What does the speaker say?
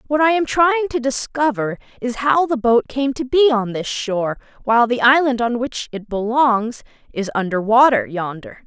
What I am trying to discover is how the boat came to be on this shore, while the island on which it belongs is underwater yonder.